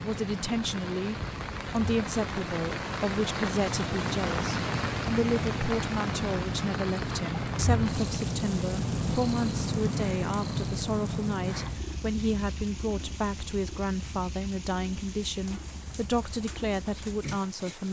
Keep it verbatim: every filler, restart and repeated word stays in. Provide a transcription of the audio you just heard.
Was it intentionally, on the inseparable of which Cosette had been jealous, on the little portmanteau which never left him? seventh of September, four months to a day after the sorrowful night when he had been brought back to his grandfather in a dying condition, the doctor declared that he would answer for